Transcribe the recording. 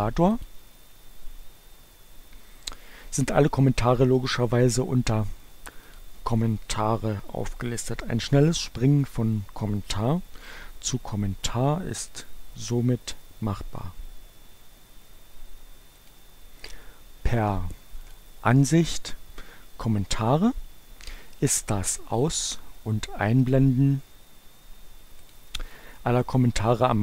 sind alle Kommentare logischerweise unter Kommentare aufgelistet. Ein schnelles Springen von Kommentar zu Kommentar ist somit machbar. Per Ansicht Kommentare ist das Aus- und Einblenden aller Kommentare am